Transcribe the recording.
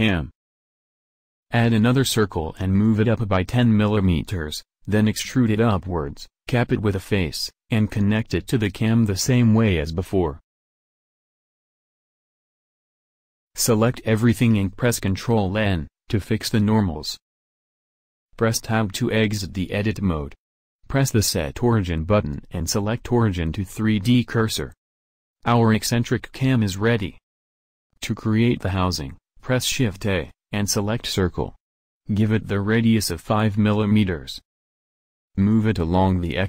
Add another circle and move it up by 10 mm, then extrude it upwards, cap it with a face, and connect it to the cam the same way as before. Select everything and press Ctrl N to fix the normals. Press Tab to exit the edit mode. Press the Set Origin button and select Origin to 3D cursor. Our eccentric cam is ready. To create the housing, press Shift A, and select Circle. Give it the radius of 5 mm. Move it along the